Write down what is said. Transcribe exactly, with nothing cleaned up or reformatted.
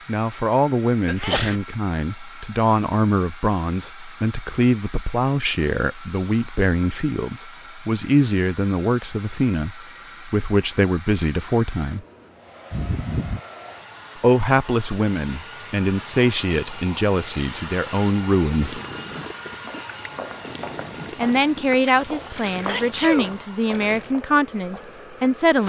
Now for all the women to tend kine, to don armour of bronze, and to cleave with the ploughshare the wheat-bearing fields, was easier than the works of Athena, with which they were busied aforetime. O hapless women, and insatiate in jealousy to their own ruin! And then carried out his plan of returning to the American continent and settling